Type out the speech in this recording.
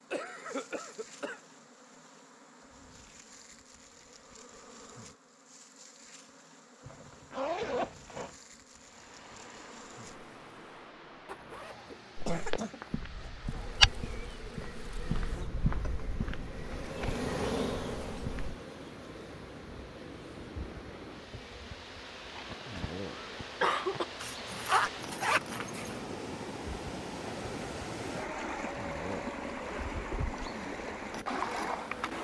(no speech)